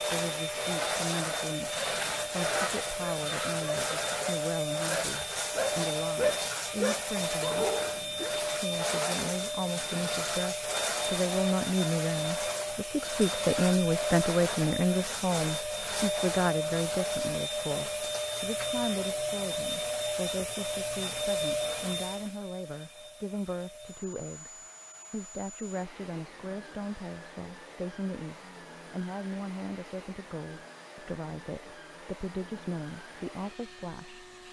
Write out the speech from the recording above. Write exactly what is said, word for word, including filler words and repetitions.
there was this deep, tremendous some secret power that made us feel well and happy and alive. In the springtime, he answered gently, almost beneath his breath, for they will not need me then. The six weeks that annually spent away from their English home, each regarded very differently, of course. But each time they destroyed him, as their sister proved pregnant and died in her labor, giving birth to two eggs. His statue rested on a square stone pedestal facing the east, and had in one hand a serpent of gold, to rise it. The prodigious noise, the awful flash,